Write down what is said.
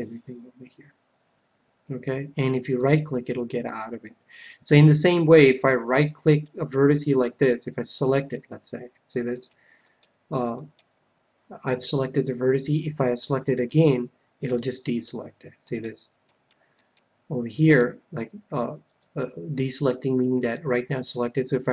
everything over here. Okay, and if you right click, it'll get out of it. So in the same way, if I right click a vertex like this, if I select it, let's say, see this, I've selected the vertex. If I select it again, it'll just deselect it. See this over here, like deselecting, meaning that right now selected. So if I